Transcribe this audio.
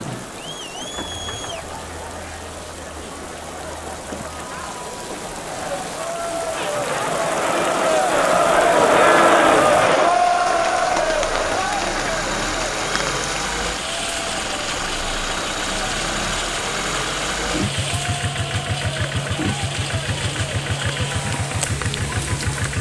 (no speech)